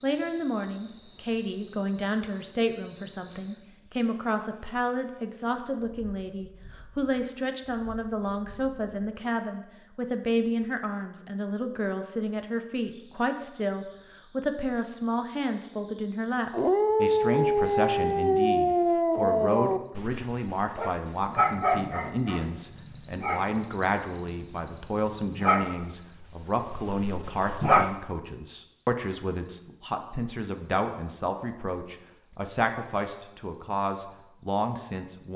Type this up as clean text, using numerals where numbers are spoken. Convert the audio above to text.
Later in the morning, Katy, going down to her stateroom for something, came across a pallid, exhausted looking lady, who lay stretched on one of the long sofas in the cabin, with a baby in her arms and a little girl sitting at her feet, quite still, with a pair of small hands folded in her lap. A strange procession indeed, for a road originally marked by the moccasined feet of Indians and widened gradually by the toilsome journeyings of rough colonial carts and coaches. Tortures with its hot pincers of doubt and self-reproach are sacrificed to a cause long since